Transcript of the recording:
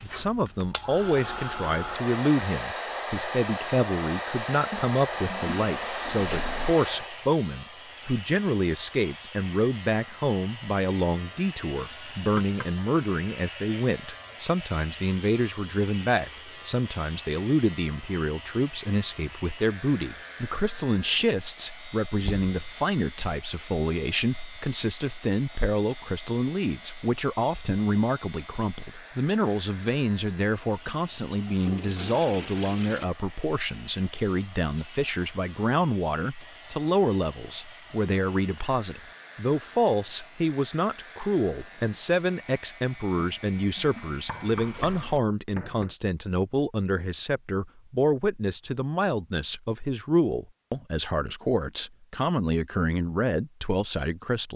but some of them always contrived to elude him. His heavy cavalry could not come up with the light, Selvig horse bowmen, who generally escaped and rode back home by a long detour, burning and murdering as they went. Sometimes the invaders were driven back. Sometimes they eluded the Imperial troops and escaped with their booty. The crystalline schists, representing the finer types of foliation, consist of thin, parallel crystalline leaves, which are often remarkably crumpled. The minerals of veins are therefore constantly being dissolved along their upper portions and carried down the fissures by groundwater to lower levels, where they are redeposited. Though false, he was not cruel, and 7 ex-emperors and usurpers living unharmed in Constantinople under his scepter bore witness to the mildness of his rule. As hard as quartz, commonly occurring in red 12-sided crystals.